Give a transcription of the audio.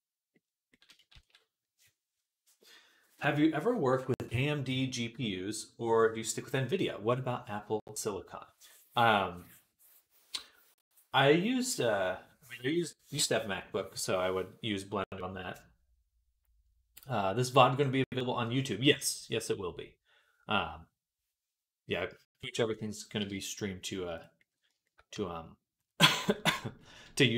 Have you ever worked with AMD GPUs, or do you stick with NVIDIA? What about Apple Silicon? I used to have a MacBook, so I would use Blender on that. This VOD going to be available on YouTube? Yes, it will be. Yeah, everything's going to be streamed to to